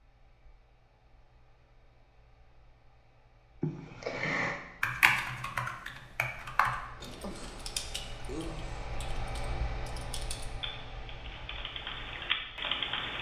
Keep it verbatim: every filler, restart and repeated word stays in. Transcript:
(no speech)